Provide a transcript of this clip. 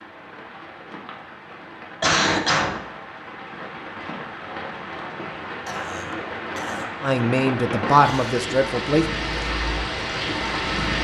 I maimed at the bottom of this dreadful place.